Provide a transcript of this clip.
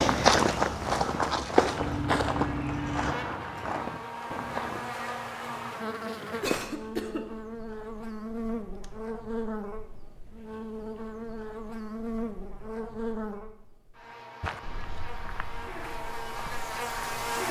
(no speech)